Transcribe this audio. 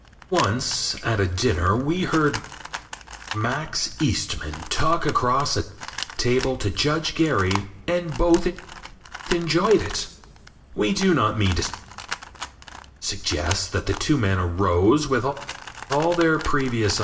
Once, at a dinner, we heard Max Eastman talk across a table to Judge Gary, and both enjoyed it. We do not mean to suggest that the two men arose with all their previous